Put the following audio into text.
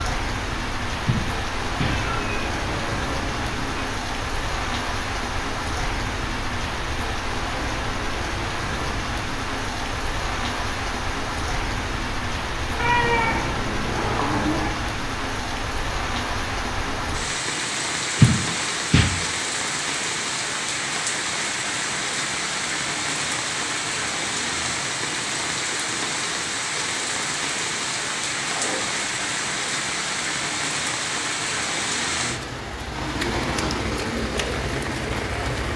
(no speech)